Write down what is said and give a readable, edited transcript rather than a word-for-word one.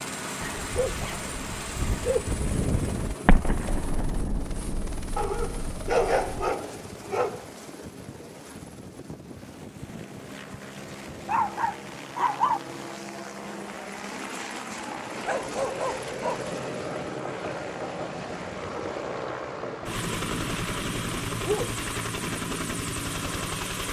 (no speech)